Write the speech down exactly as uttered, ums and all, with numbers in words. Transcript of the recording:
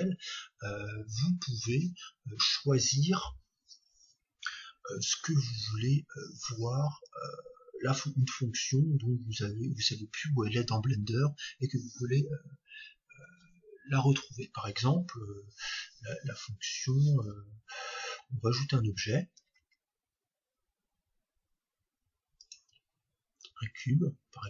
euh, vous pouvez euh, choisir euh, ce que vous voulez euh, voir. Euh, là, une fonction dont vous avez, vous savez plus où elle est dans Blender et que vous voulez euh, euh, la retrouver. Par exemple, euh, la, la fonction, euh, on va ajouter un objet, un cube, par